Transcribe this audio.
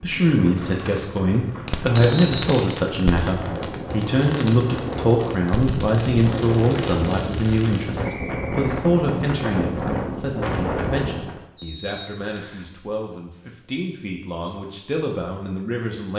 The Shrooming, said Gascoyne, though I have never thought of such a matter. He turned and looked at the taut ground, rising into the warm sunlight with a new interest, for the thought of entering it sounded pleasantly adventurous. After manatees 12 and 15 feet long would still abound in the rivers and